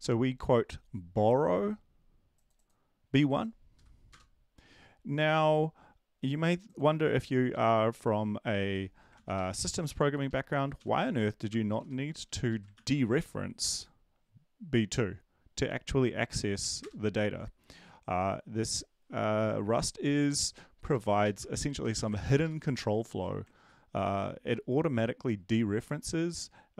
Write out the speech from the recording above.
So we quote borrow B1. Now, you may wonder if you are from a systems programming background, why on earth did you not need to dereference B2 to actually access the data? This Rust provides essentially some hidden control flow. It automatically dereferences